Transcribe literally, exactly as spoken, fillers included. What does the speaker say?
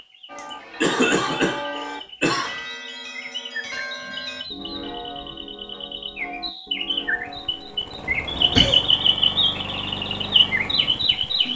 (no speech)